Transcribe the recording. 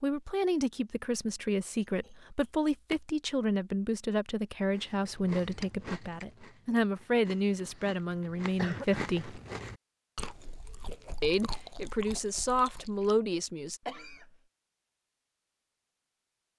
We were planning to keep the Christmas tree a secret, but fully 50 children have been boosted up to the carriage house window to take a peep at it. And I'm afraid the news is spread among the remaining 50. It produces soft, melodious music.